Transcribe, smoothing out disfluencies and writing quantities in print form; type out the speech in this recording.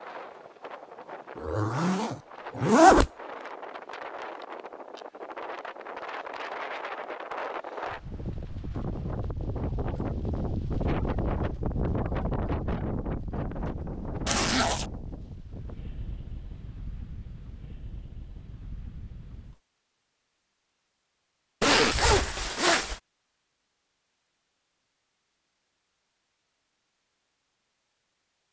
(no speech)